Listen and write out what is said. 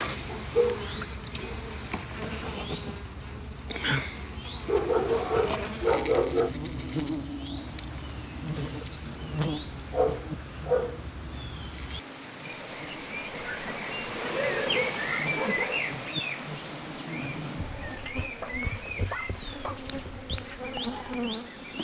(no speech)